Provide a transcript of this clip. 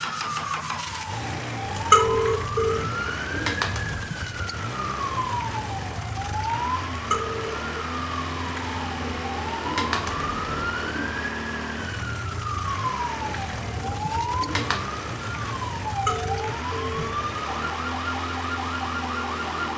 (no speech)